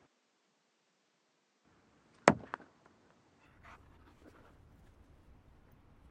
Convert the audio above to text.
(no speech)